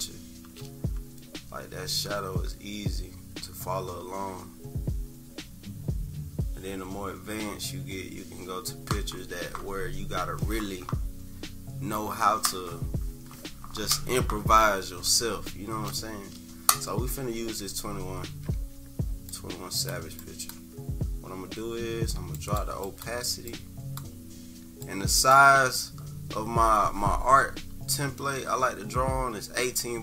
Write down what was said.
shit. Like, that shadow is easy to follow along. And then the more advanced you get, you can go to pictures that where you gotta really know how to just improvise yourself, you know what I'm saying? So we finna use this 21 Savage picture. What I'm gonna do is I'm gonna drop the opacity and the size of my art template I like to draw on is 18